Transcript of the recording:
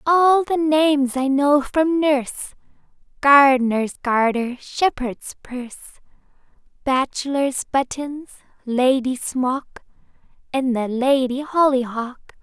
all the names I know from nurse, gardener's garter, shepherd's purse, bachelor's buttons, lady smock, and the lady hollyhock.